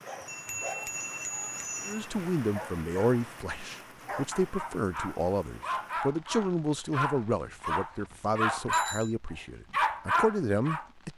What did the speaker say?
is to wean them from Maori flesh, which they prefer to all others, for the children will still have a relish for what their fathers so highly appreciated. According to them, it